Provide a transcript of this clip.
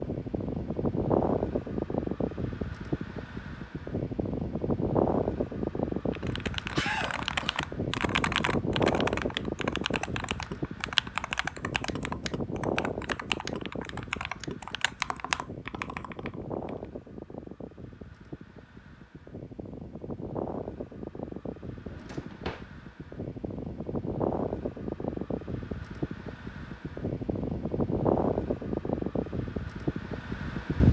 (no speech)